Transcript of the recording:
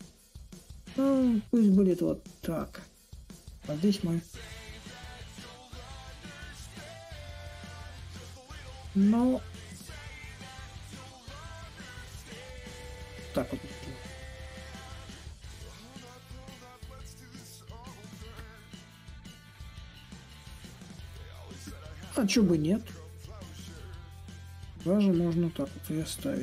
Ну, пусть будет вот так. Вот здесь мы. Но... Так вот. А чё бы нет? Даже можно так вот и оставить.